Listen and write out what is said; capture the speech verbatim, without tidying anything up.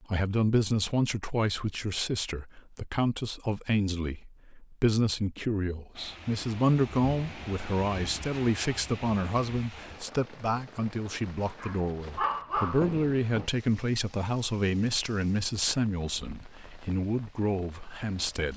I have done business once or twice with your sister, the Countess of Ainslie. Business in curios." Missus Bundercombe, with her eyes steadily fixed upon her husband, stepped back until she blocked the doorway. The burglary had taken place at the house of a Mister and Missus Samuelson, in Wood Grove, Hampstead.